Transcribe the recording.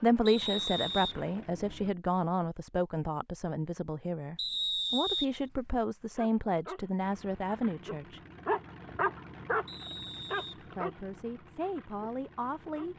Then Felicia said abruptly, as if she had gone on with a spoken thought to some invisible hearer, "What if he should propose the same pledge to the Nazareth Avenue Church?" cried Percy. "Say, Polly, awfully.